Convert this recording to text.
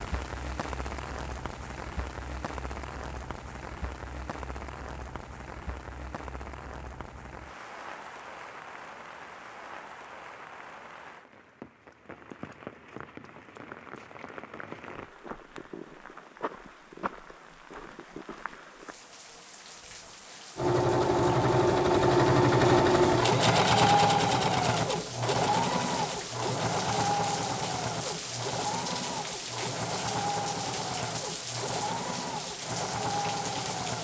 (no speech)